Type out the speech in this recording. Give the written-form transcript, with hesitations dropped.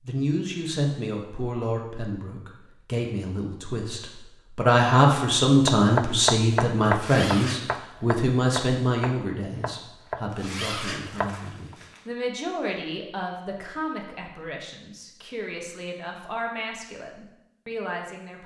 The news you sent me of poor Lord Pembroke gave me a little twist, but I have for some time perceived that my friends, with whom I spent my younger days, have been dropping behind me. The majority of the comic apparitions, curiously enough, are masculine, realizing their